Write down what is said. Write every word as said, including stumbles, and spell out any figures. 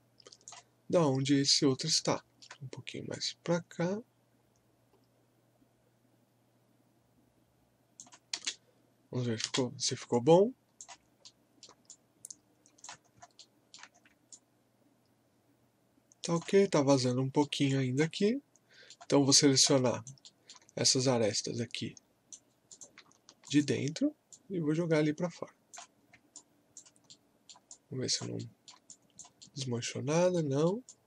da onde esse outro está. Um pouquinho mais para cá. Vamos ver ficou, se ficou bom. Tá ok, tá vazando um pouquinho ainda aqui. Então vou selecionar essas arestas aqui de dentro e vou jogar ali para fora. Vamos ver se eu não desmanchou nada, não.